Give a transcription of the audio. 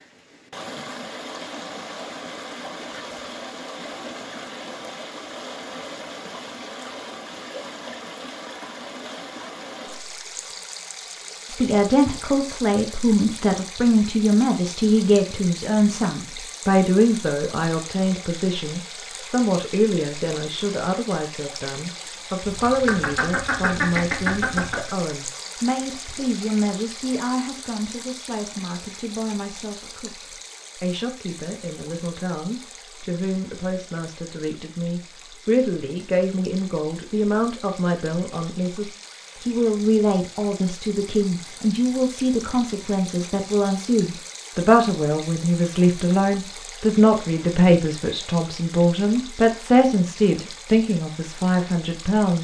The identical plate whom, instead of bringing to your majesty, he gave to his own son. By doing so, I obtained possession, somewhat earlier than I should otherwise have done, of the following letter from my friend Mr. Owen. May it please your majesty, I have gone to the slave market to buy myself a cook. A shopkeeper in a little town, to whom the postmaster directed me, readily gave me in gold the amount of my bill on Mrs. He will relate all this to the king, and you will see the consequences that will ensue. The Butterwell, when he was left alone, did not read the papers which Thompson brought him, but sat instead, thinking of his £500,